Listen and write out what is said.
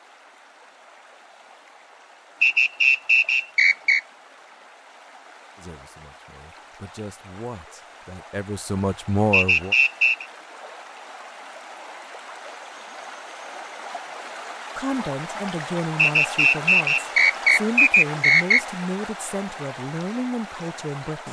Ever so much more, but just what? That ever so much more. Convent and adjoining monastery for monks soon became the most noted center of learning and culture in Britain.